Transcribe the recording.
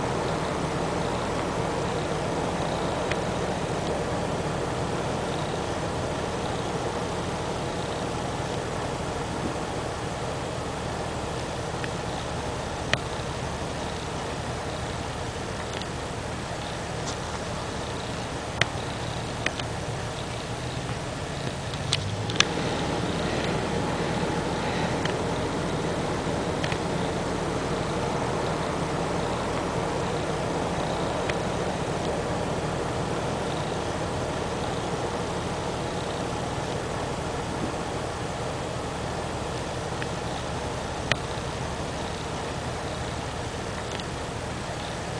(no speech)